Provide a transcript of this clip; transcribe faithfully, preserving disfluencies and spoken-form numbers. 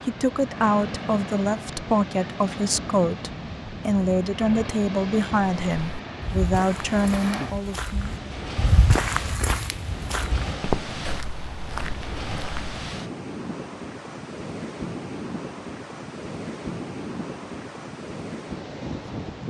He took it out of the left pocket of his coat and laid it on the table behind him without turning or looking.